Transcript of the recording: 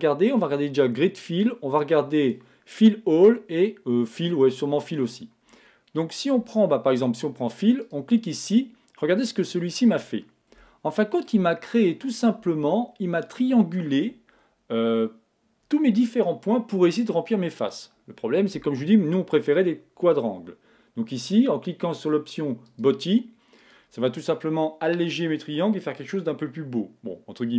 regarder. On va regarder déjà Grid Fill, on va regarder Fill All et Fill, ouais, sûrement Fill aussi. Donc si on prend, par exemple, si on prend Fill, on clique ici, regardez ce que celui-ci m'a fait. En fin de compte, il m'a créé tout simplement, il m'a triangulé tous mes différents points pour essayer de remplir mes faces. Le problème, c'est comme je vous dis, nous on préférait des quadrangles. Donc ici, en cliquant sur l'option Body, ça va tout simplement alléger mes triangles et faire quelque chose d'un peu plus beau. Bon, entre guillemets.